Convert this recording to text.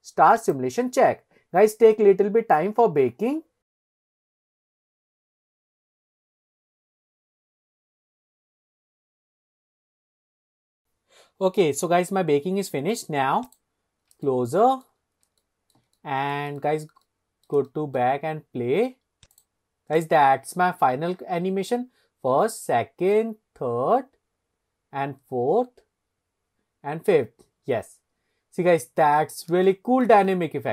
Start simulation check. Guys, take little bit time for baking. Okay, so guys, my baking is finished. Now closer, and guys, go to back and play. Guys, that's my final animation. First, second, third, and fourth, and fifth. Yes. See guys, that's really cool dynamic effect.